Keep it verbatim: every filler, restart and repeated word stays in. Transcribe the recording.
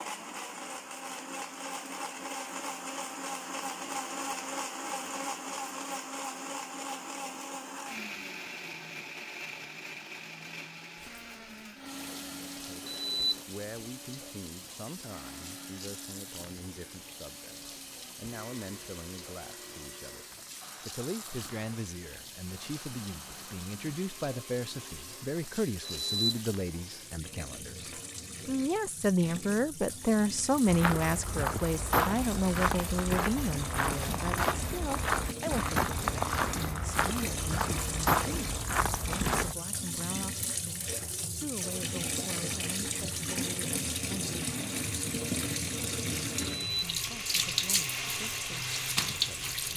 Where we continued sometimes conversing upon indifferent subjects, and now and then filling a glass to each other. The Caliph, his Grand Vizier, and the Chief of the Eunuchs, being introduced by the fair Safie, very courteously saluted the ladies and the calendars. Yes, said the Emperor, but there are so many who ask for a place that I don't know whether there will be one for you, but still, I will think of it. The black and brown off the street, threw away his old clothes and